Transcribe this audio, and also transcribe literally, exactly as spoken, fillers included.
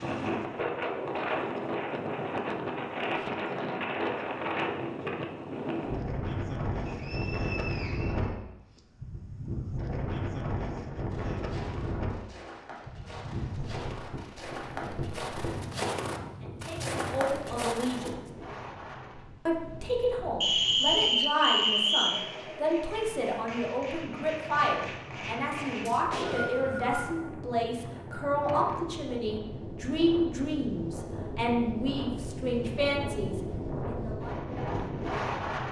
Dream dreams and weave strange fancies